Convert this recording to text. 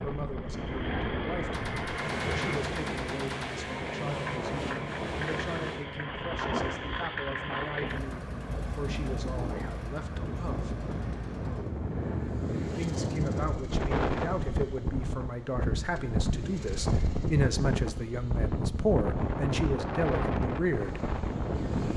Her mother wasn't doing it to her wife, but she was taken away from this child was young, and the child became precious as the apple of my eye, for she was all I had left to love. Things came about which made me doubt if it would be for my daughter's happiness to do this, inasmuch as the young man was poor, and she was delicately reared.